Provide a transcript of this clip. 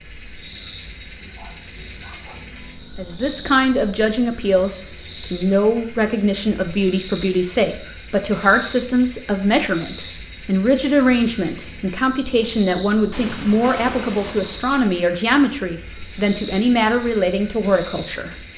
As this kind of judging appeals to no recognition of beauty for beauty's sake, but to hard systems of measurement and rigid arrangement and computation that one would think more applicable to astronomy or geometry than to any matter relating to horticulture.